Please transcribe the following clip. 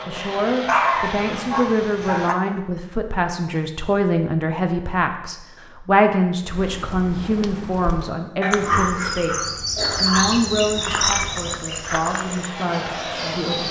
Ashore, the banks of the river were lined with foot passengers toiling under heavy packs, wagons to which clung human forms on every foot of space, and long rows of pack horses bogged in the flood of the overflowing